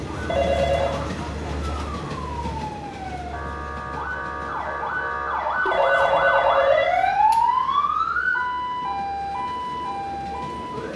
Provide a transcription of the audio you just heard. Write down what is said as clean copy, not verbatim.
(no speech)